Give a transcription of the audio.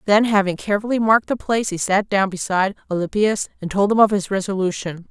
Then, having carefully marked the place, he sat down beside Alypius and told him of his resolution.